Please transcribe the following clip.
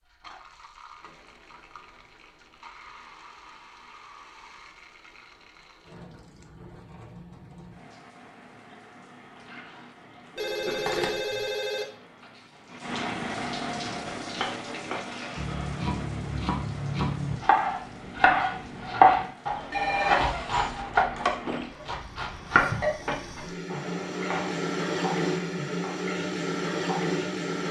(no speech)